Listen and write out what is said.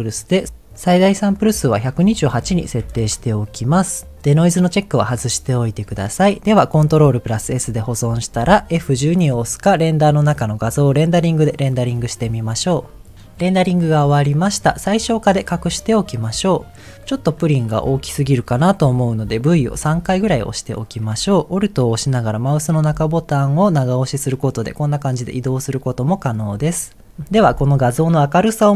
プルスで、最大サンプル数は128に設定しておきます。で、ノイズのチェックは外しておいてください。では、コントロールプラス S で保存したら、F12 を押すか、レンダーの中の画像をレンダリングでレンダリングしてみましょう。レンダリングが終わりました。最小化で隠しておきましょう。ちょっとプリンが大きすぎるかなと思うので V を3回ぐらい押しておきましょう。Alt を押しながらマウスの中ボタンを長押しすることでこんな感じで移動することも可能です。では、この画像の明るさを